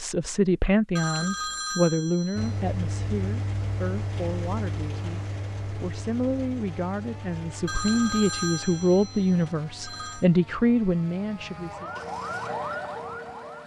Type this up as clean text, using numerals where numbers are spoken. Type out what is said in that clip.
types of city pantheons, whether lunar, atmospheric, earth, or water deities, were similarly regarded as the supreme deities who ruled the universe and decreed when man should receive.